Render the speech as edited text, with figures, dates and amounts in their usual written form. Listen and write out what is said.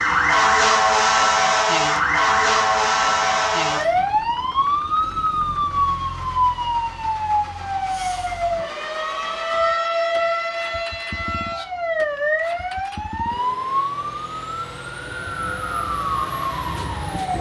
(no speech)